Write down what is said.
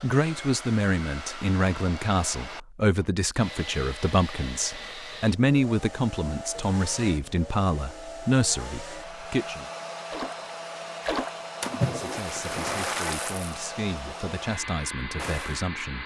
Great was the merriment in Raglan Castle over the discomfiture of the bumpkins, and many were the compliments Tom received in parlour, nursery, kitchen. The success of his hastily formed scheme for the chastisement of their presumption.